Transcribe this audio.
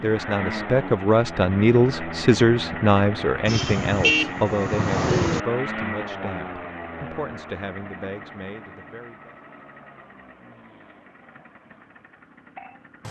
There is not a speck of rust on needles, scissors, knives, or anything else, although they have been exposed to much damp. Importance to having the bags made at the very best.